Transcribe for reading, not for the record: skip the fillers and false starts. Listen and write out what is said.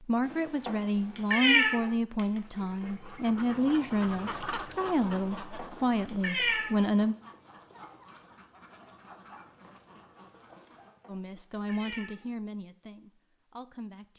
Margaret was ready long before the appointed time, and had leisure enough to cry a little, quietly, when "Oh, miss, though I'm wanting to hear many a thing, I'll come back to